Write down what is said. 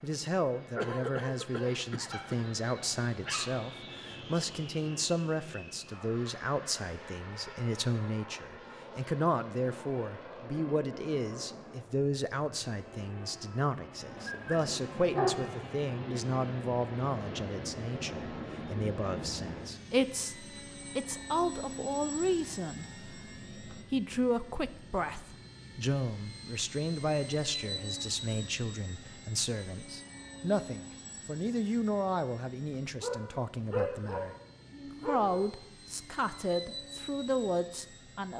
It is held that whatever has relations to things outside itself must contain some reference to those outside things in its own nature, and could not, therefore, be what it is if those outside things did not exist. Thus, acquaintance with a thing does not involve knowledge of its nature in the above sense. It's out of all reason. He drew a quick breath. Joam, restrained by a gesture, his dismayed children and servants. Nothing, for neither you nor I will have any interest in talking about the matter. Crowd scattered through the woods and